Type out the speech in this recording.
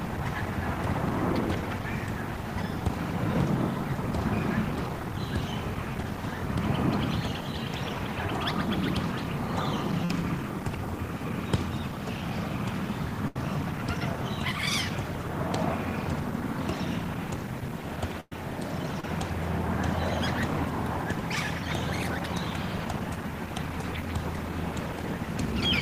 (no speech)